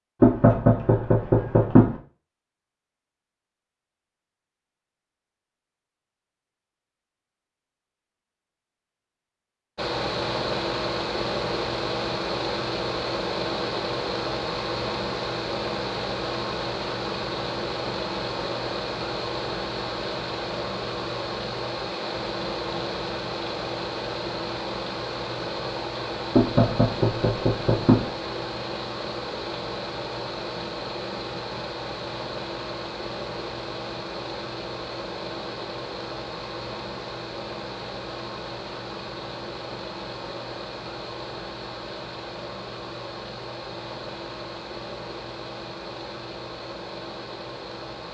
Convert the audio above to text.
(no speech)